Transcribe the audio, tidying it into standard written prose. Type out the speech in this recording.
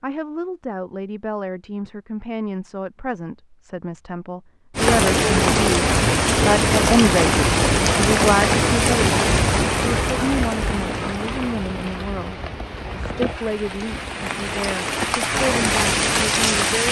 "I have little doubt Lady Bellair deems her companion so at present," said Miss Temple, "the other indeed. But at any rate, to be glad to see her later. She is certainly one of the most amusing women in the world. A stiff-legged leap as you there, just holding back because you were very